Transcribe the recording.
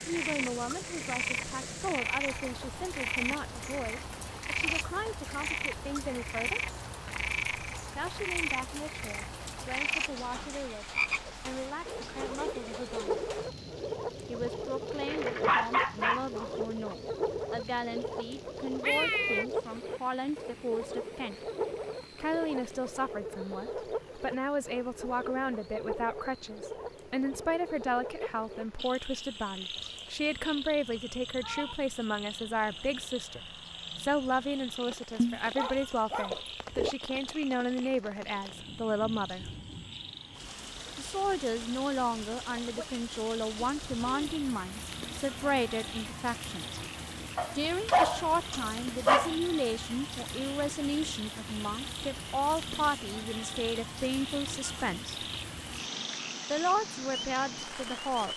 Neither Melama's life is packed full of other things she simply cannot avoid, but she declined to complicate things any further. Now she leaned back in her chair, glanced at the watch of her wrist, and relaxed the cramped muscles of her body. He was proclaimed the calm never before known, a gallant feat convoyed him from Holland to the coast of Kent. Catalina still suffered somewhat, but now was able to walk around a bit without crutches, and in spite of her delicate health and poor twisted body, she had come bravely to take her true place among us as our big sister, so loving and solicitous for everybody's welfare that she came to be known in the neighborhood as the Little Mother. The soldiers, no longer under the control of one commanding mind, separated into factions. During a short time, the dissimulation or irresolution of monks kept all parties in a state of painful suspense. The lords repaired to the hall